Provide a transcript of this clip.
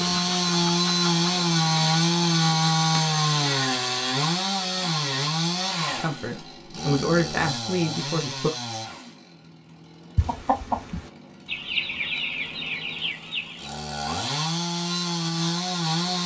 Comfort. And was ordered to ask Lee before he booked.